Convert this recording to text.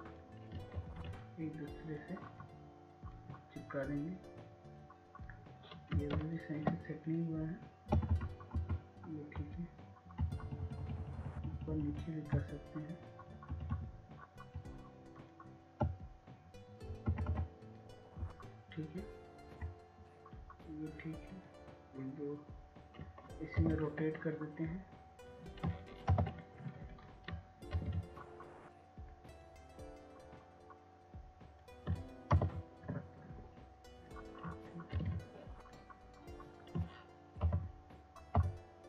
एक दूसरे से चिपका देंगे। ये भी सही से सेट नहीं हुआ है, ये ठीक है। ऊपर नीचे भी कर सकते हैं। ठीक है, ये ठीक है। विंडो इसी में रोटेट कर देते हैं।